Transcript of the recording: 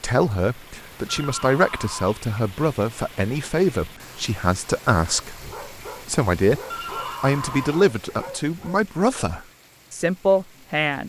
Tell her that she must direct herself to her brother for any favour she has to ask. So, my dear, I am to be delivered up to my brother. Simple hand.